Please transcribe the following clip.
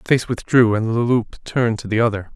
Face withdrew and the loop turned to the other.